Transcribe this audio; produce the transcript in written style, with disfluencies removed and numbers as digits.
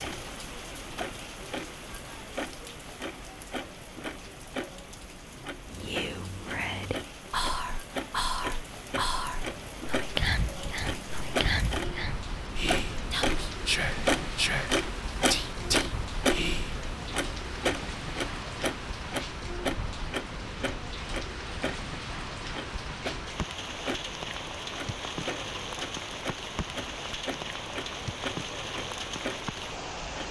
(no speech)